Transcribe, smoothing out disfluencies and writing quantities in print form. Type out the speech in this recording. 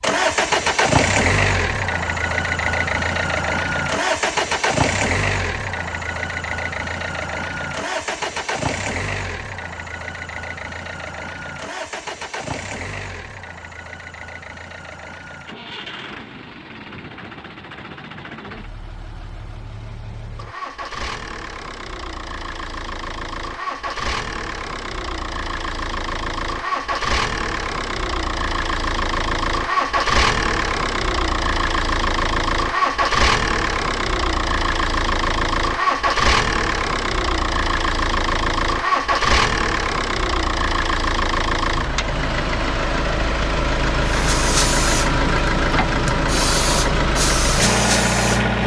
(no speech)